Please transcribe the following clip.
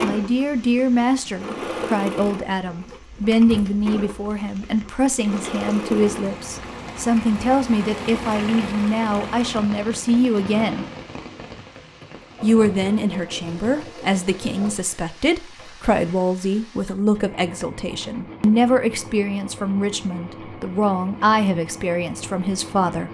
"My dear, dear master," cried old Adam, bending the knee before him and pressing his hand to his lips. "Something tells me that if I leave you now, I shall never see you again." "You were then in her chamber, as the king suspected?" cried Wolsey with a look of exultation. "Never experienced from Richmond the wrong I have experienced from his father."